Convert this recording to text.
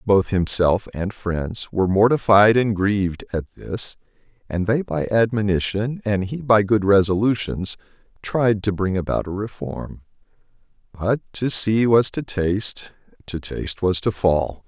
Both himself and friends were mortified and grieved at this, and they by admonition, and he by good resolutions, tried to bring about a reform. But to see was to taste was to fall.